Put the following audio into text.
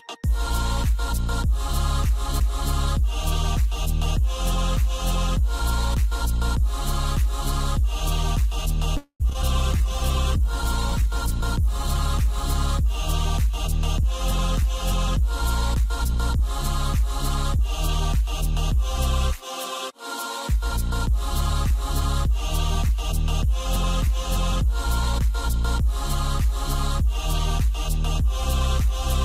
(no speech)